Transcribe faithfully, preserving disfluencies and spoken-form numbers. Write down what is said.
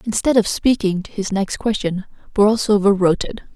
Instead of speaking to his next question, Borisov wrote it.